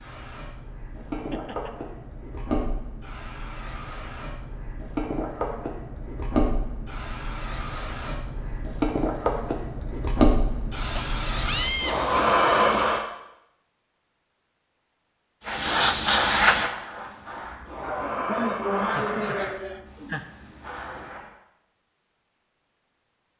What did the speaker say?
Heh.